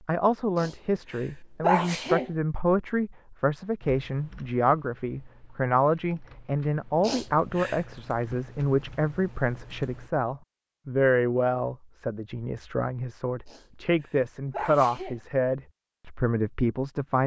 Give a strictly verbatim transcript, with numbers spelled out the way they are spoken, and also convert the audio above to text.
I also learned history and was instructed in poetry, versification, geography, chronology, and in all the outdoor exercises in which every prince should excel. "Very well," said the genius, drawing his sword. "Take this and cut off his head." Primitive peoples defined